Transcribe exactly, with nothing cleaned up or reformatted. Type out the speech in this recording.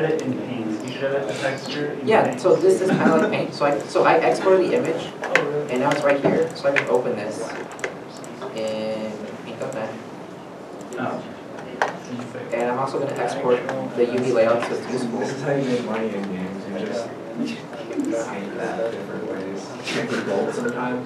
In paint, you should have the texture. Yeah, paint. So this is kind of like paint. So I so I exported the image, oh, really? And now it's right here. So I can open this in paint dot net. Oh. And I'm also going to export the U V layout so it's useful. This is how you make money in games. You just paint that different ways. You can gold sometimes.